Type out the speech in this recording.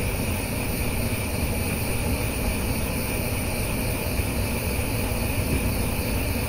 (no speech)